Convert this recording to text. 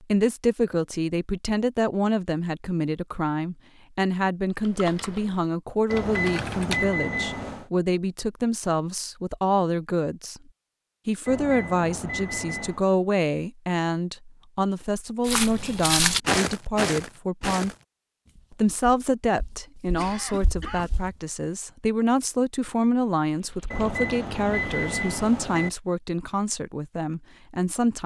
In this difficulty, they pretended that one of them had committed a crime and had been condemned to be hung a quarter of a league from the village, where they betook themselves with all their goods. He further advised the gypsies to go away, and, on the festival of Notre Dame, they departed, for upon themselves adept in all sorts of bad practices, they were not slow to form an alliance with profligate characters who sometimes worked in concert with them, and sometimes